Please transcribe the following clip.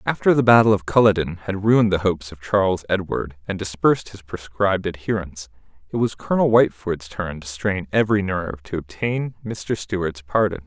After the Battle of Culloden had ruined the hopes of Charles Edward and dispersed his proscribed adherents, it was Colonel Whitefoord's turn to strain every nerve to obtain Mr. Stuart's pardon.